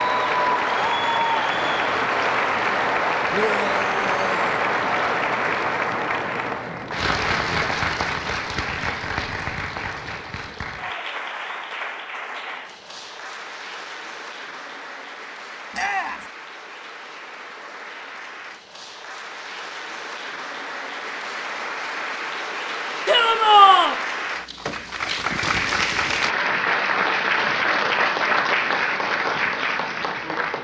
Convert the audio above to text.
(no speech)